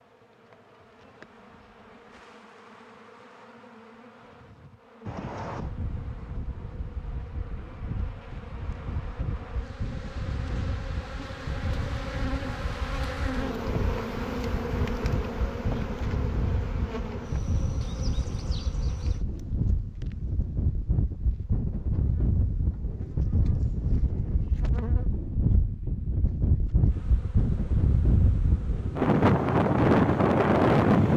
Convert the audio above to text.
(no speech)